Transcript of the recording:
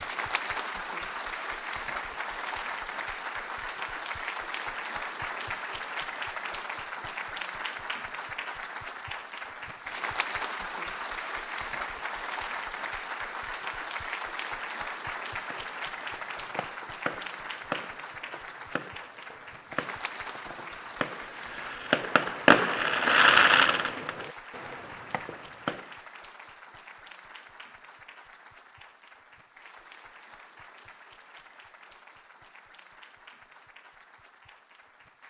(no speech)